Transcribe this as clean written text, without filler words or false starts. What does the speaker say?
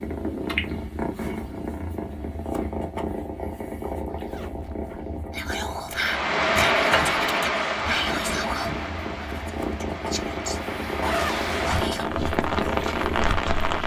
(no speech)